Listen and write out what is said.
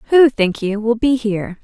Who think you will be here?